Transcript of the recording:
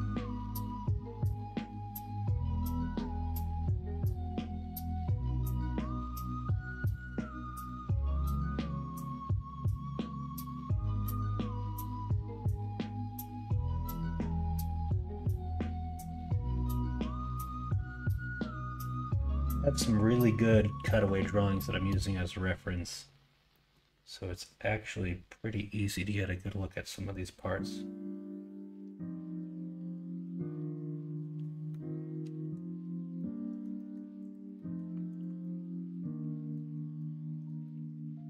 I have some really good cutaway drawings that I'm using as a reference, so it's actually pretty easy to get a good look at some of these parts.